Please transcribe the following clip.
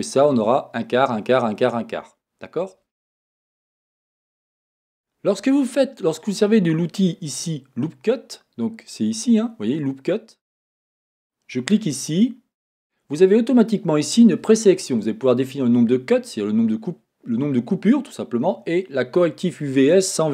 Et ça, on aura un quart, un quart, un quart, un quart. D'accord? Lorsque vous servez de l'outil ici Loop Cut, donc c'est ici, hein, vous voyez, Loop Cut, je clique ici, vous avez automatiquement ici une présélection. Vous allez pouvoir définir le nombre de cuts, c'est-à-dire le nombre de coupures tout simplement, et la correctif UVS sans